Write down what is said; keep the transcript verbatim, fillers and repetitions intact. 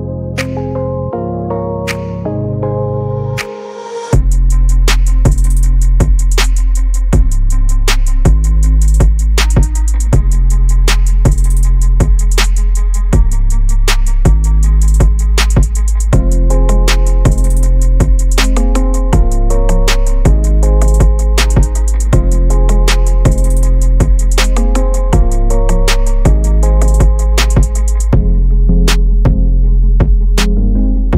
(no speech)